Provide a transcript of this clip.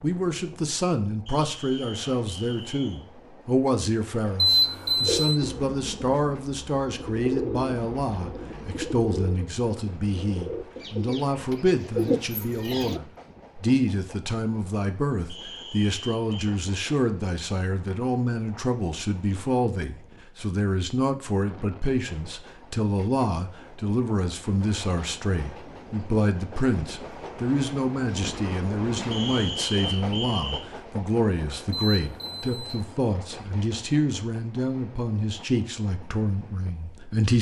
We worship the sun and prostrate ourselves there too. O Wazir Faris, the sun is but a star of the stars created by Allah, extolled and exalted be He, and Allah forbid that it should be a lord. Indeed, at the time of thy birth, the astrologers assured thy sire that all manner trouble should befall thee, so there is naught for it but patience, till Allah deliver us from this our strait. Replied the prince, there is no majesty and there is no might save in Allah, the glorious, the great. Depth of thoughts, and his tears ran down upon his cheeks like torrent rain, and he